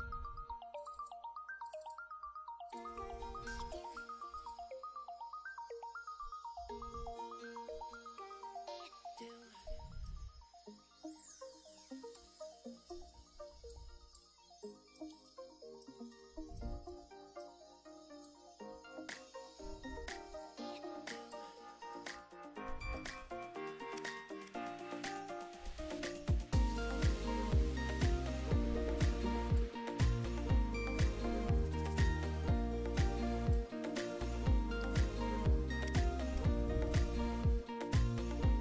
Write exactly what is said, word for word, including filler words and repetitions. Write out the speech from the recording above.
(no speech)